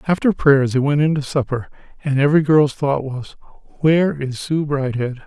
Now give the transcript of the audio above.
After prayers, they went into supper, and every girl's thought was, "Where is Sue Brighthead?"